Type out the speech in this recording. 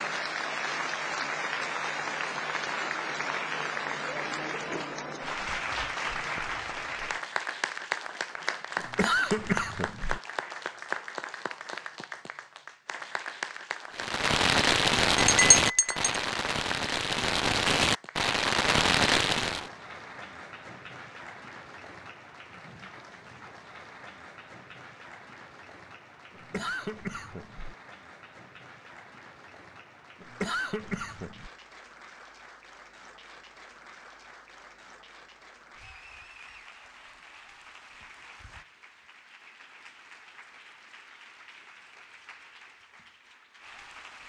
(no speech)